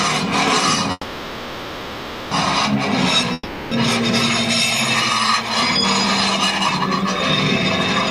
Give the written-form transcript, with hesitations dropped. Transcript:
(no speech)